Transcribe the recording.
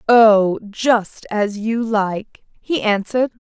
"Oh, just as you like," he answered.